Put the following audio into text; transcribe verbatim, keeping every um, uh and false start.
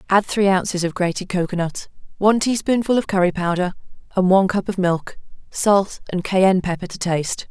Add three ounces of grated coconut, one teaspoonful of curry powder, and one cup of milk, salt and cayenne pepper to taste.